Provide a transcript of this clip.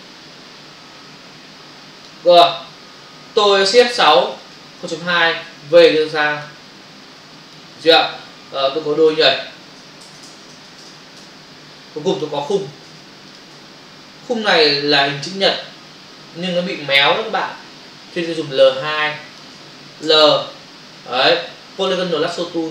Rồi, tôi siết 6 0.2 về đưa ra. Chưa? Tôi có đôi nhảy. Cuối cùng tôi có khung. Khung này là hình chữ nhật nhưng nó bị méo đấy các bạn. Cho nên tôi dùng L2. L. Đấy, Polygonal Lasso Tool.